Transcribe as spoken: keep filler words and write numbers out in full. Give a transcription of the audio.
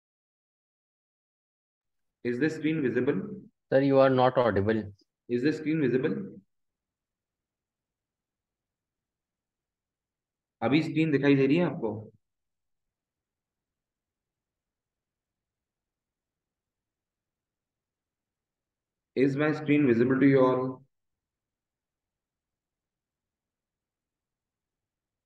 Is the screen visible? Sir, you are not audible. Is the screen visible? अभी screen दिखाई दे रही है आपको? Is my screen visible to you all?